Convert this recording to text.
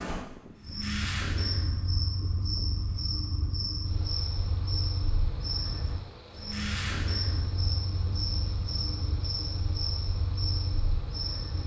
(no speech)